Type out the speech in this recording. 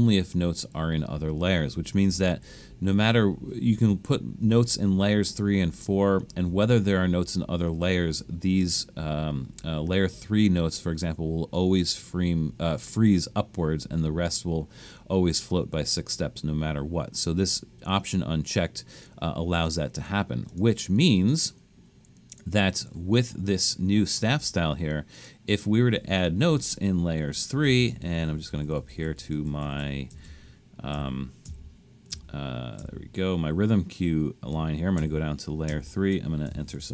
only if notes are in other layers, which means that no matter, you can put notes in layers 3 and 4, and whether there are notes in other layers, these layer 3 notes, for example, will always freeze upwards, and the rest will always float by 6 steps no matter what. So this option unchecked allows that to happen, which means that with this new staff style here, if we were to add notes in layers 3, and I'm just going to go up here to my there we go, my rhythm cue line here. I'm going to go down to layer 3. I'm going to enter some